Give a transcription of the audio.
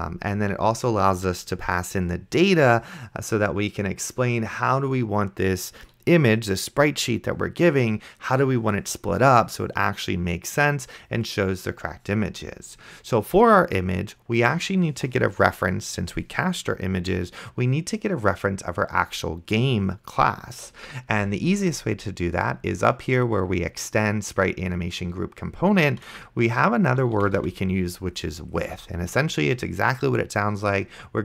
And then it also allows us to pass in the data so that we can explain how do we want this image, the sprite sheet that we're giving, how do we want it split up so it actually makes sense and shows the correct images. So for our image, we actually need to get a reference. Since we cached our images, we need to get a reference of our actual game class. And the easiest way to do that is up here where we extend sprite animation group component, we have another word that we can use, which is with. And essentially it's exactly what it sounds like. We're